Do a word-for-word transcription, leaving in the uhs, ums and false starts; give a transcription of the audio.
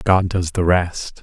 God does the rest.